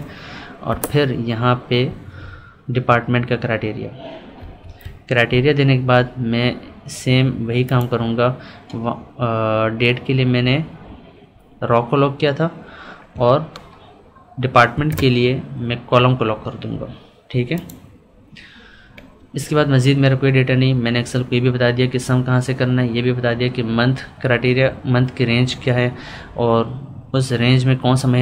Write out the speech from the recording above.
और फिर यहाँ पे डिपार्टमेंट का क्राइटेरिया देने के बाद मैं सेम वही काम करूँगा। डेट के लिए मैंने रॉ को लॉक किया था और डिपार्टमेंट के लिए मैं कॉलम को लॉक कर दूँगा, ठीक है। इसके बाद मज़ीद मेरा कोई डेटा नहीं, मैंने एक्सेल को ये भी बता दिया कि सम कहाँ से करना है, ये भी बता दिया कि मंथ क्राइटेरिया, मंथ की रेंज क्या है और उस रेंज में कौन सा